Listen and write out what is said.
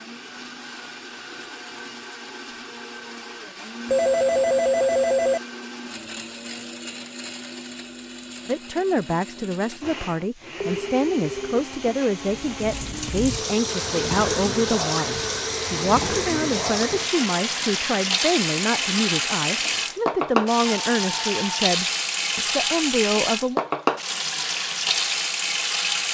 They turned their backs to the rest of the party, and standing as close together as they could get, gazed anxiously out over the water. He walked around in front of the 2 mice, who tried vainly not to meet his eye, looked at them long and earnestly, and said, "It's the embryo of a